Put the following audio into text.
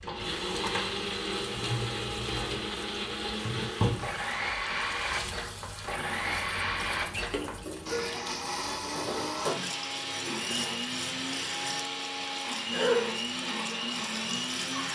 (no speech)